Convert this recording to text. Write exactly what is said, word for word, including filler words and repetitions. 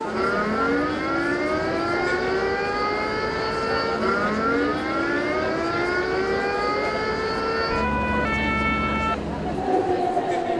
(no speech)